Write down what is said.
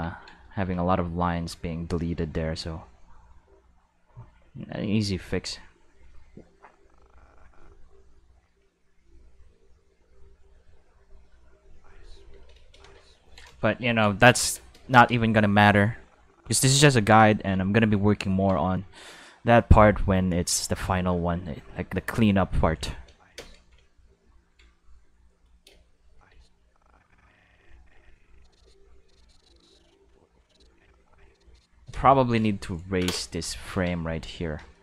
having a lot of lines being deleted there, so an easy fix. But you know, that's not even gonna matter because this is just a guide, and I'm gonna be working more on that part when it's the final one, like the cleanup part. Probably need to raise this frame right here.